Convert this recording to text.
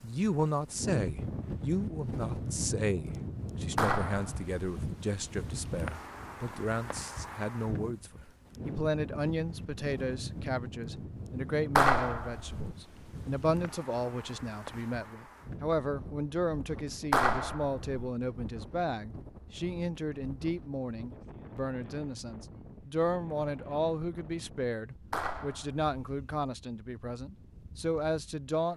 You will not say. You will not say. She struck her hands together with a gesture of despair, but Durrance had no words for her. He planted onions, potatoes, cabbages, and a great many other vegetables, an abundance of all which is now to be met with. However, when Durham took his seat at a small table and opened his bag, she entered in deep mourning Bernard's innocence. Durham wanted all who could be spared, which did not include Coniston, to be present, so as to daunt